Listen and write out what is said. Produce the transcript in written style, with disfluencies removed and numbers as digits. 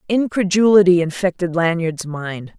Incredulity infected Lanyard's mind.